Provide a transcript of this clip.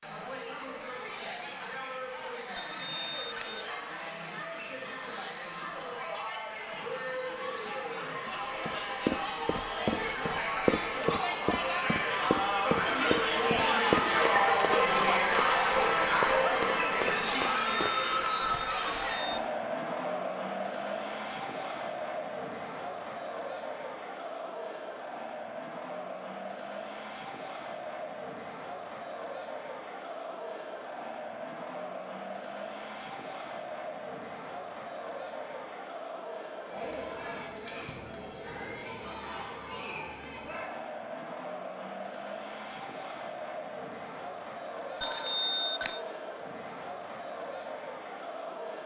(no speech)